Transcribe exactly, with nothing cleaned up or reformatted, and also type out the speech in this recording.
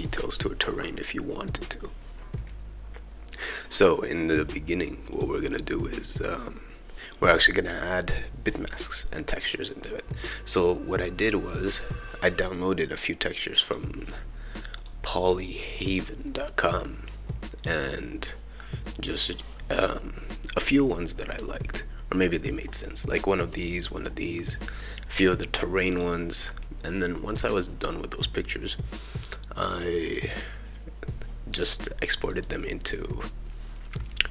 details to a terrain if you wanted to. So in the beginning, what we're gonna do is um, we're actually gonna add bit masks and textures into it. So what I did was I downloaded a few textures from polyhaven dot com and just um, a few ones that I liked, or maybe they made sense, like one of these, one of these, a few of the terrain ones. And then once I was done with those pictures, I just exported them into